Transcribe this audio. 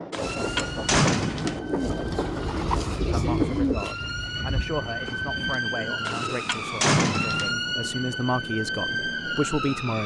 Marks of regard, and assure her it is not thrown away on an ungrateful soil as soon as the Marquis is gone, which will be tomorrow.